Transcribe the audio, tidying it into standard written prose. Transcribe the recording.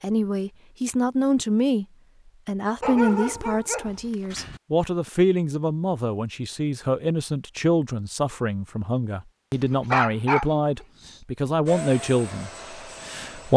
Anyway, he's not known to me, and I've been in these parts 20 years. What are the feelings of a mother when she sees her innocent children suffering from hunger? He did not marry, he replied, because I want no children.